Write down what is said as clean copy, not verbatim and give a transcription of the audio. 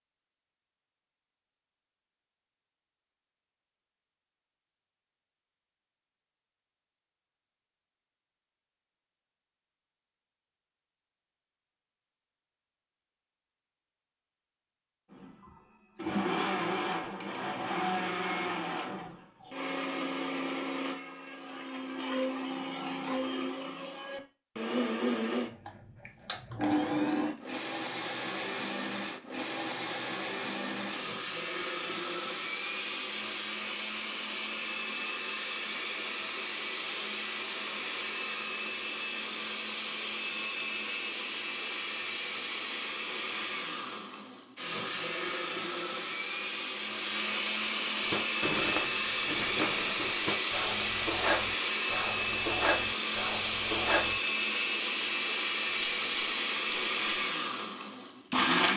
(no speech)